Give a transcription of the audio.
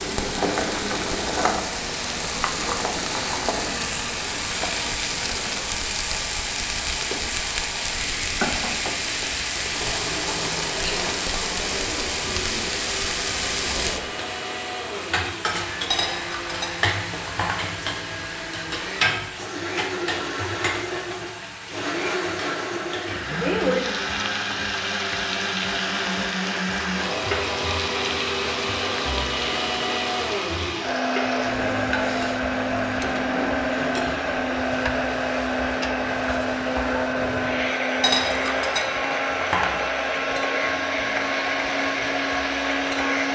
(no speech)